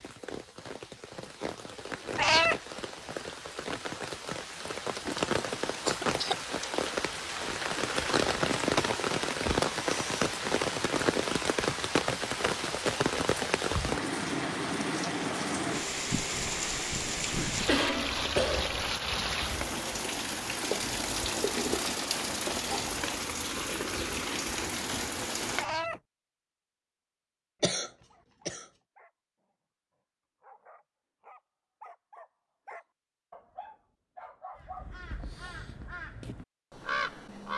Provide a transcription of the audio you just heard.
(no speech)